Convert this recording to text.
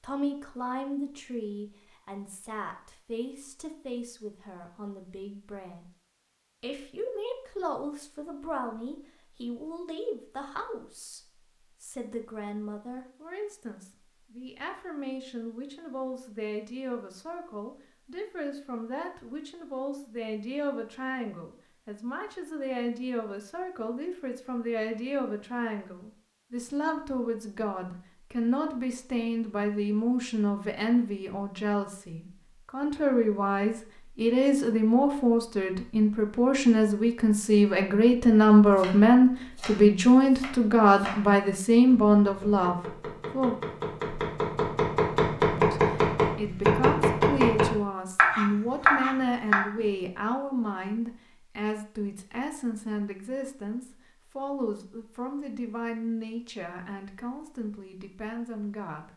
Tommy climbed the tree and sat face to face with her on the big branch. "If you make clothes for the brownie, he will leave the house," said the grandmother. For instance, the affirmation which involves the idea of a circle differs from that which involves the idea of a triangle, as much as the idea of a circle differs from the idea of a triangle. This love towards God cannot be stained by the emotion of envy or jealousy. Contrariwise, it is the more fostered in proportion as we conceive a greater number of men to be joined to God by the same bond of love. It becomes clear to us in what manner and way our mind, as to its essence and existence, follows from the divine nature and constantly depends on God.